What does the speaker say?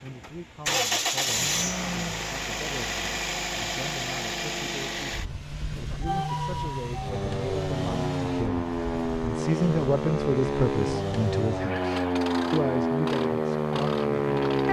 when you recall the seven, such a rage that the native belonged to him, and seizing the weapons for this purpose, went to his house. Blue Eyes knew that it was